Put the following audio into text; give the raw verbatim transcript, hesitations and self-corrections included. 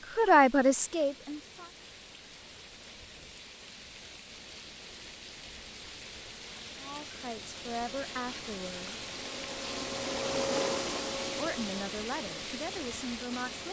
Could I but escape and find... All heights forever afterward. Or in another letter, together with some Vermont